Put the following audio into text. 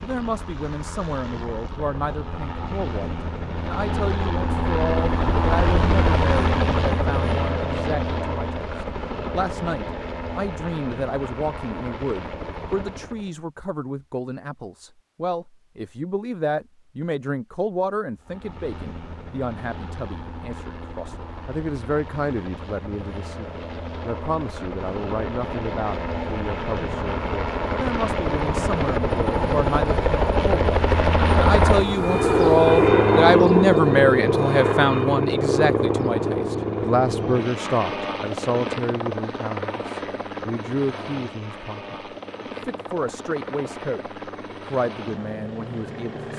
There must be women somewhere in the world who are neither pink nor white. And I tell you once for all that I will never marry until I found one exactly to my taste. Last night, I dreamed that I was walking in a wood where the trees were covered with golden apples. Well, if you believe that, you may drink cold water and think it bacon, the unhappy Tubby answered crossly. I think it is very kind of you to let me into this secret, and I promise you that I will write nothing about it until you have published your report. There must be women somewhere in the world who are neither pink nor white. And I tell you once for all that I will never marry until I have found one exactly to my taste. The last burgher stopped at a solitary wooden cowhouse, and he drew a key from his pocket. Fit for a straight waistcoat, cried the good man when he was able to